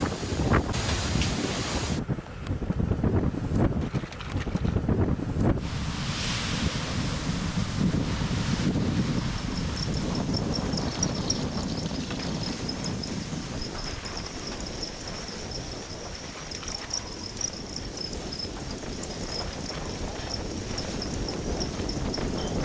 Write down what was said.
(no speech)